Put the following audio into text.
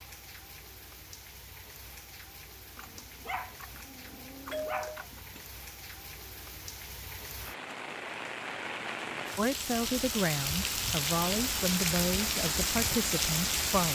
Or it fell to the ground, a volley from the bows of the participants followed.